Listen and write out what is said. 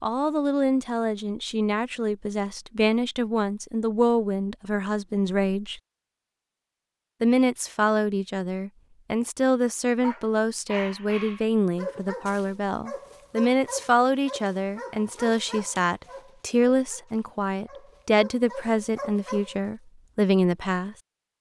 All the little intelligence she naturally possessed vanished at once in the whirlwind of her husband's rage. The minutes followed each other, and still the servant below stairs waited vainly for the parlor bell. The minutes followed each other, and still she sat, tearless and quiet, dead to the present and the future, living in the past.